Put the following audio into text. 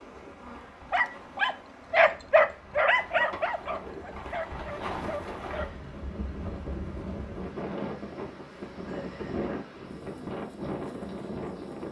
(no speech)